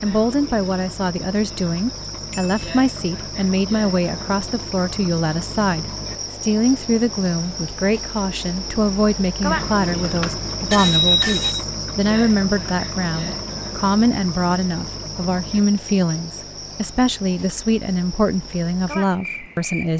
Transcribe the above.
Emboldened by what I saw the others doing, I left my seat and made my way across the floor to Yoletta's side, stealing through the gloom with great caution to avoid making a clatter with those abominable brutes. Then I remembered that ground, common and broad enough, of our human feelings, especially the sweet and important feeling of love.